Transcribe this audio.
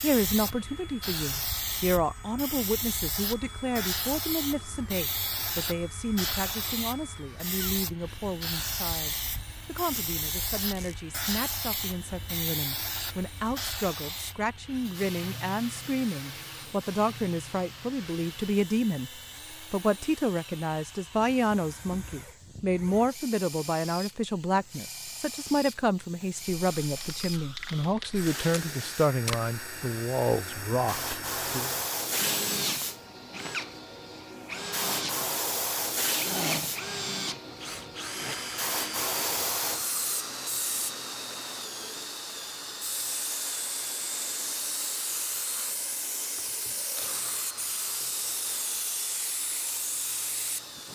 Here is an opportunity for you. Here are honorable witnesses who will declare before the Magnificent Eight that they have seen you practicing honestly and relieving a poor woman's child. The concubine of the sudden energy snatched off the encircling linen, when out struggled, scratching, grinning, and screaming, what the doctor in his fright fully believed to be a demon, but what Tito recognized as Vaiano's monkey, made more formidable by an artificial blackness, such as might have come from hasty rubbing up the chimney. When Hawksley returned to the starting line, the walls rocked.